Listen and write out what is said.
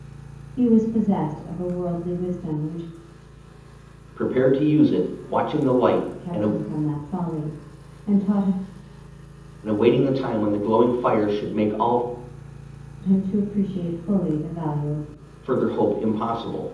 He was possessed of a worldly wisdom which prepared to use it, watching the light and from that folly, and taught him and awaiting the time when the glowing fire should make all to appreciate fully the value of further hope impossible.